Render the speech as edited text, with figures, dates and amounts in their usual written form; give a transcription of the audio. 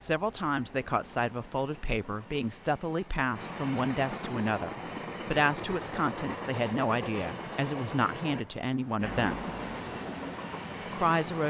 Several times they caught sight of a folded paper being stealthily passed from one desk to another, but as to its contents they had no idea, as it was not handed to any one of them. Cries arose